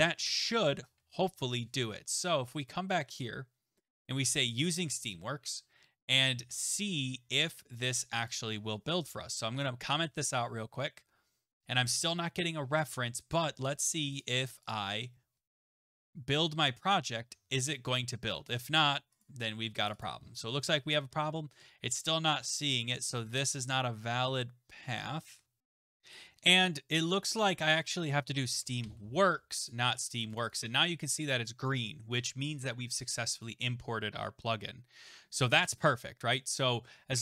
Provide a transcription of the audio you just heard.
that should hopefully do it. So if we come back here and we say using Steamworks and see if this actually will build for us. So I'm going to comment this out real quick, and I'm still not getting a reference, but let's see if I build my project, is it going to build? If not, then we've got a problem. So it looks like we have a problem. It's still not seeing it. So this is not a valid path. And it looks like I actually have to do Steamworks, not Steamworks. And now you can see that it's green, which means that we've successfully imported our plugin. So that's perfect, right? So as